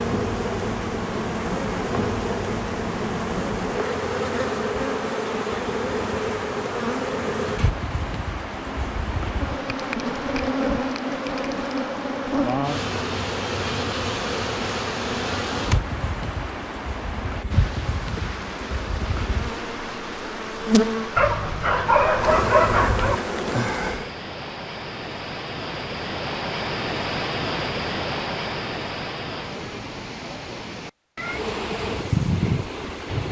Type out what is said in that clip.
(no speech)